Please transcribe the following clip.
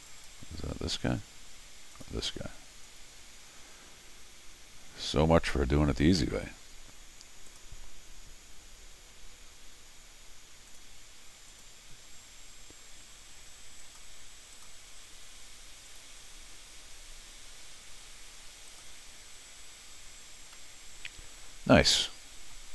Is that this guy? Or this guy? So much for doing it the easy way. Nice.